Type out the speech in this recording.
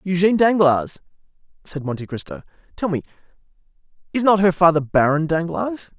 "Eugene Danglars," said Monte Cristo. "Tell me, is not her father Baron Danglars?"